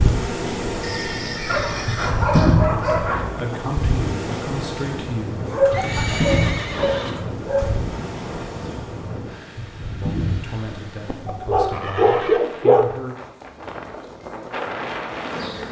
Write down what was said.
I come to you. I come straight to you. Lonely, tormented death and constant life. Feel hurt.